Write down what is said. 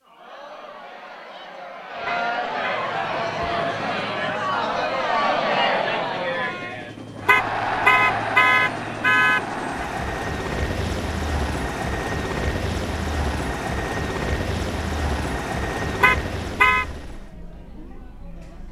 (no speech)